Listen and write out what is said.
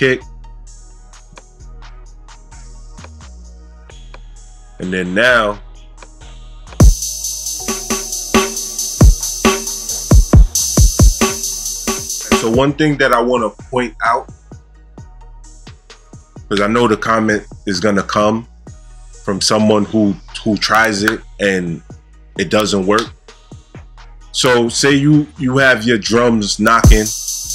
kick. And then now, so one thing that I want to point out, because I know the comment is gonna come from someone who tries it and it doesn't work. So say you have your drums knocking